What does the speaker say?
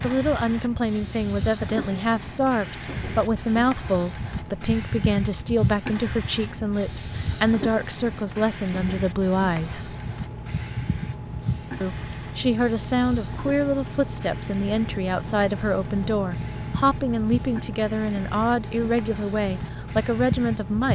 The little uncomplaining thing was evidently half starved, but with the mouthfuls the pink began to steal back into her cheeks and lips, and the dark circles lessened under the blue eyes. She heard a sound of queer little footsteps in the entry outside of her open door, hopping and leaping together in an odd, irregular way, like a regiment of mice